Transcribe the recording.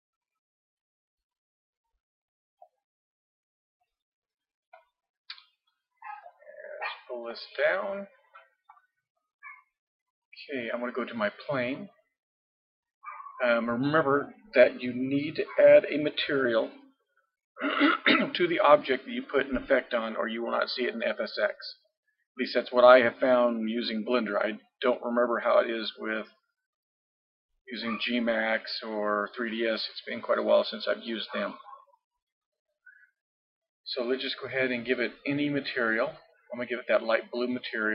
Let's pull this down. Okay, I'm going to go to my plane. Remember that you need to add a material to the object that you put an effect on, or you will not see it in FSX. At least that's what I have found using Blender. I don't remember how it is with using Gmax or 3ds. It's been quite a while since I've used them. So let's just go ahead and give it any material. I'm going to give it that light blue material.